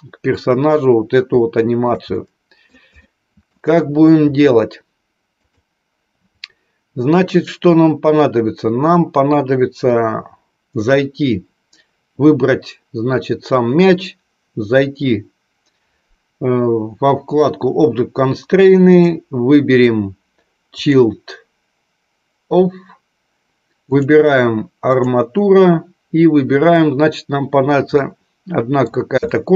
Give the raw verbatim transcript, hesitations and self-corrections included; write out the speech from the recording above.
к персонажу вот эту вот анимацию. Как будем делать? Значит, что нам понадобится? Нам понадобится зайти, выбрать, значит, сам мяч, зайти э, во вкладку Object Constraints, выберем Child Off, выбираем арматура и выбираем, значит, нам понадобится одна какая-то